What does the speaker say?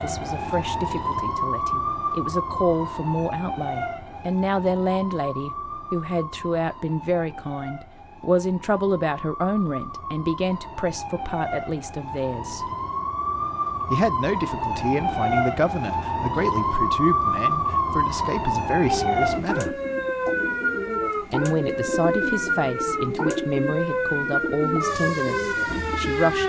This was a fresh difficulty to Letty. It was a call for more outlay. And now their landlady, who had throughout been very kind, was in trouble about her own rent and began to press for part at least of theirs. He had no difficulty in finding the governor, a greatly perturbed man, for an escape is a very serious matter. And when at the sight of his face, into which memory had called up all his tenderness, she rushed